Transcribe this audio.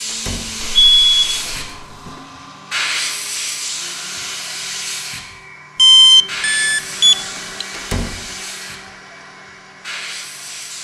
(no speech)